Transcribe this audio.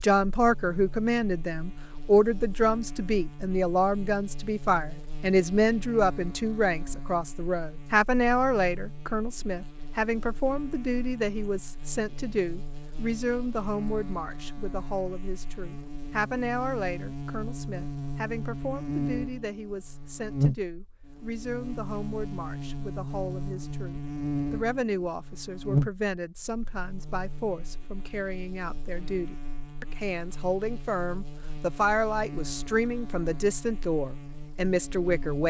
John Parker, who commanded them, ordered the drums to beat and the alarm guns to be fired, and his men drew up in 2 ranks across the road. Half an hour later Colonel Smith, having performed the duty that he was sent to do, resumed the homeward march with the whole of his troop. Half an hour later Colonel Smith, having performed the duty that he was sent to do, resumed the homeward march with the whole of his troop. The revenue officers were prevented sometimes by force from carrying out their duty. Hands holding firm, the firelight was streaming from the distant door, and Mr. Wicker waited.